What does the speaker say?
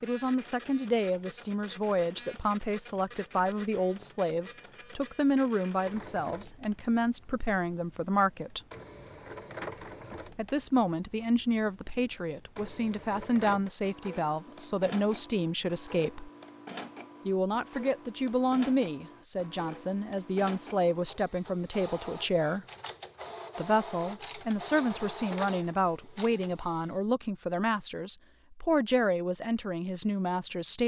It was on the second day of the steamer's voyage that Pompey selected 5 of the old slaves, took them in a room by themselves, and commenced preparing them for the market. At this moment the engineer of the Patriot was seen to fasten down the safety valve so that no steam should escape. "You will not forget that you belong to me," said Johnson, as the young slave was stepping from the table to a chair. The vessel, and the servants were seen running about waiting upon or looking for their masters. Poor Jerry was entering his new master's